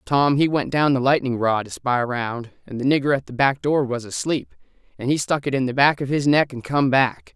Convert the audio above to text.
Tom, he went down the lightning rod to spy around, and the nigger at the back door was asleep, and he stuck it in the back of his neck and come back.